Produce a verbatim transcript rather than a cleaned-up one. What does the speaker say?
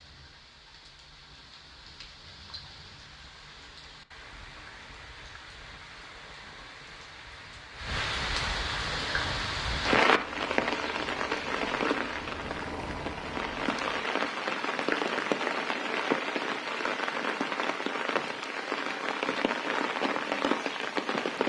(no speech)